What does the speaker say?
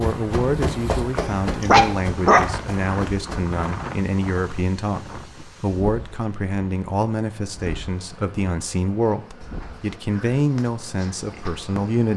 A word is usually found in all languages analogous to none in any European tongue. A word comprehending all manifestations of the unseen world, yet conveying no sense of personal unity.